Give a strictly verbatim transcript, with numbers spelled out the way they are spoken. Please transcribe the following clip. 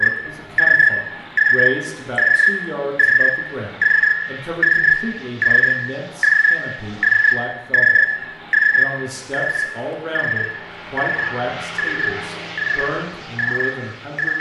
was a catafalque, raised about two yards above the ground, and covered completely by an immense canopy of black velvet, and on the steps all round it, white wax tapers burned in more than a hundred